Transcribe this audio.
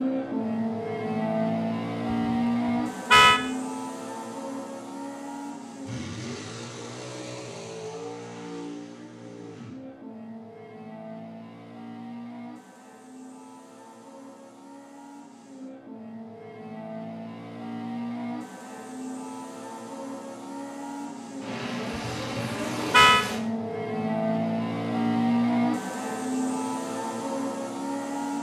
(no speech)